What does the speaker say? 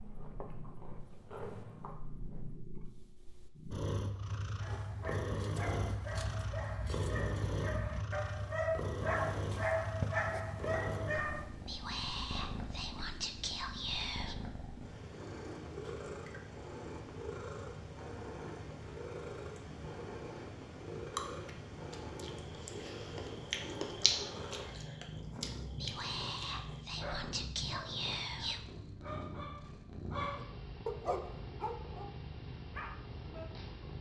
(no speech)